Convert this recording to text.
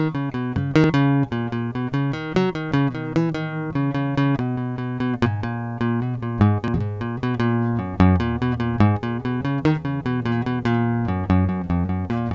(no speech)